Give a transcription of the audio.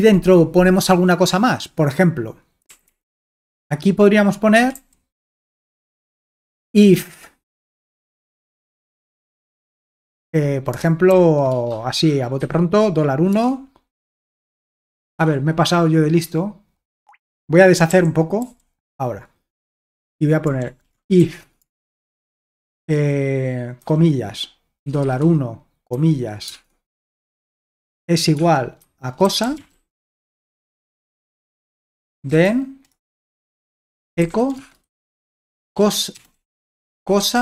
dentro ponemos alguna cosa más. Por ejemplo, aquí podríamos poner if. Por ejemplo, así a bote pronto, $1. A ver, me he pasado yo de listo. Voy a deshacer un poco ahora. Y voy a poner if, comillas, $1, comillas, es igual a cosa, then echo cosa